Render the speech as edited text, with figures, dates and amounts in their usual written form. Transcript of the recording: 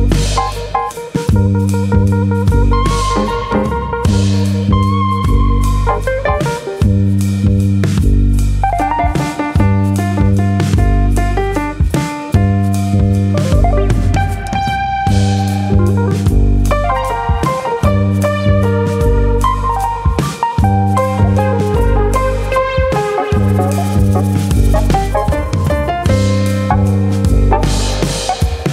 (no speech)